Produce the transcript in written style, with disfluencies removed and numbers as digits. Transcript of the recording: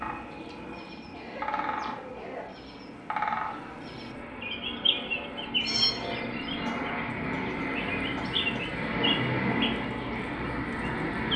(no speech)